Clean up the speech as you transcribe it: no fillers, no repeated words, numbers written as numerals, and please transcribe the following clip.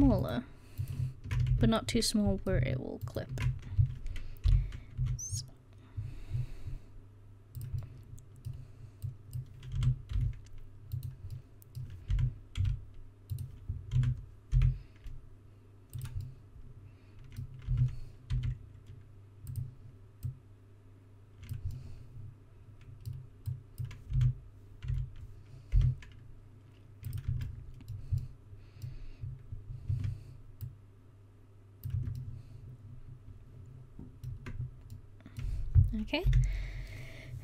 smaller, but not too small where it will clip. So. Okay,